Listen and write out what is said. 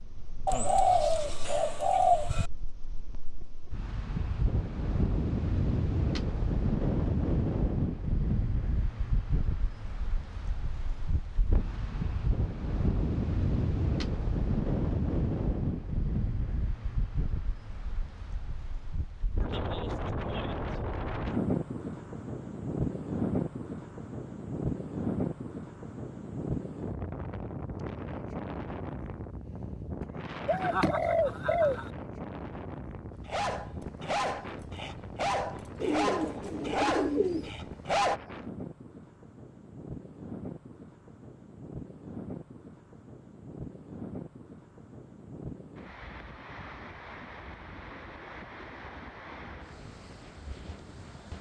(no speech)